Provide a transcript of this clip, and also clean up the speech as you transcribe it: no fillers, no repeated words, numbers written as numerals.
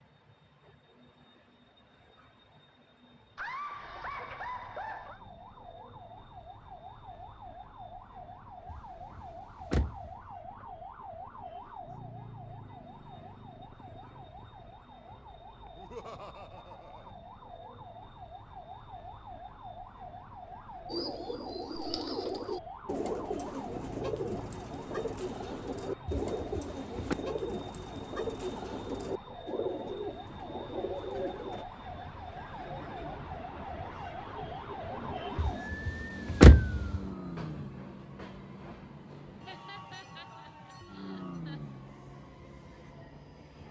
(no speech)